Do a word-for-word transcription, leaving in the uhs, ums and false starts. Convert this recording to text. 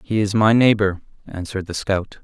"He is my neighbor," answered the scout.